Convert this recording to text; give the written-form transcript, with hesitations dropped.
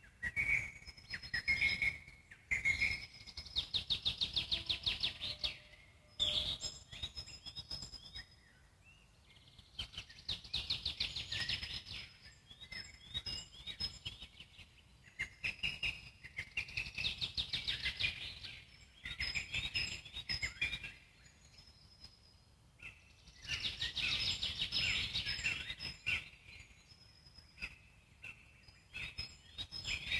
(no speech)